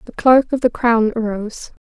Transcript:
The clerk of the crown arose.